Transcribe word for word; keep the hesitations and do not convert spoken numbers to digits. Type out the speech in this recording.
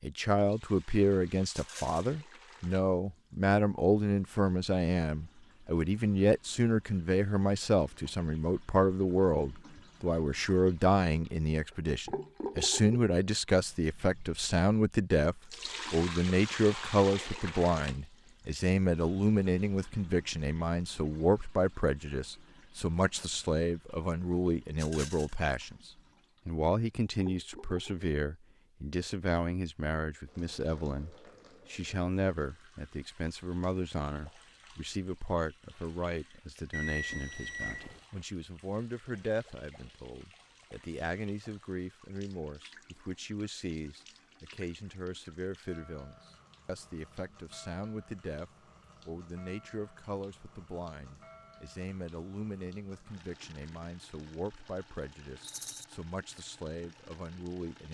A child to appear against a father? No, madam, old and infirm as I am, I would even yet sooner convey her myself to some remote part of the world, though I were sure of dying in the expedition. As soon would I discuss the effect of sound with the deaf, or the nature of colors with the blind, as aim at illuminating with conviction a mind so warped by prejudice, so much the slave of unruly and illiberal passions. And while he continues to persevere in disavowing his marriage with Miss Evelyn, she shall never, at the expense of her mother's honor, receive a part of her right as the donation of his bounty. When she was informed of her death, I have been told, that the agonies of grief and remorse with which she was seized occasioned her a severe fit of illness. Thus the effect of sound with the deaf, or the nature of colors with the blind, is aimed at illuminating with conviction a mind so warped by prejudice, so much the slave of unruly and